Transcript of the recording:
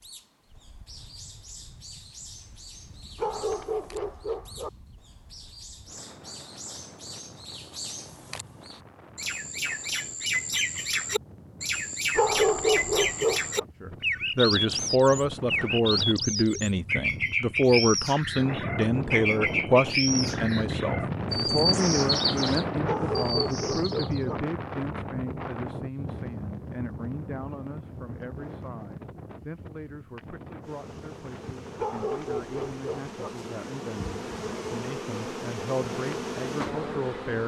There were just 4 of us left aboard who could do anything. The 4 were Thompson, Dan Taylor, Huashi, and myself. Before we knew it, we went into the fog, which proved to be a big, dense bank of the same sand, and it rained down on us from every side. Ventilators were quickly brought to their places, and later even the hatches got invented. The nation had held great agricultural fairs